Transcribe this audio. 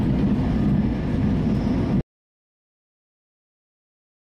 (no speech)